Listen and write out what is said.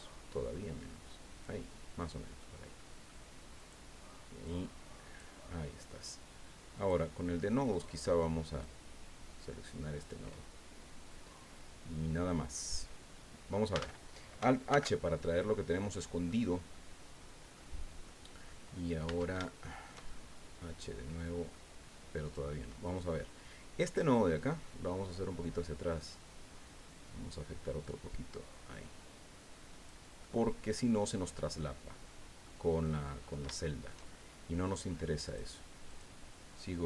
todavía menos, ahí, más o menos por ahí. Y ahí estás. Ahora con el de nodos quizá vamos a seleccionar este nodo y nada más. Vamos a ver, Alt H para traer lo que tenemos escondido, y ahora H de nuevo, pero todavía no. Vamos a ver, este nodo de acá lo vamos a hacer un poquito hacia atrás, vamos a afectar otro poquito ahí, porque si no se nos traslapa con la celda y no nos interesa eso. Sigo